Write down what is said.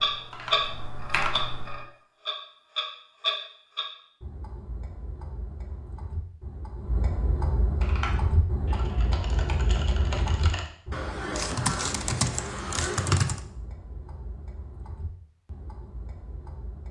(no speech)